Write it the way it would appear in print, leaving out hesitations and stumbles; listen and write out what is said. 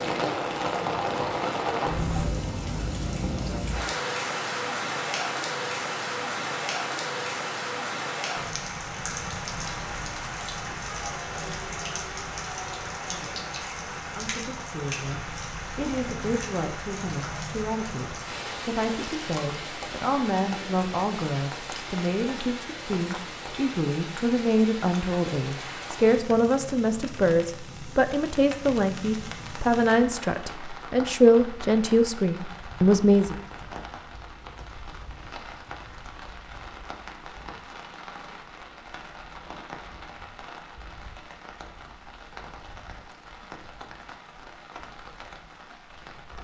Unpredictably, it is a birthright plurality. Suffice it to say that all men love all girls. The maid of 16, equally with the maid of untold age. Scarce one of us domestic birds but imitates the lanky pavonine strut and shrill genteel scream, and was Maisie.